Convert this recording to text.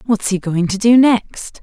What's he going to do next?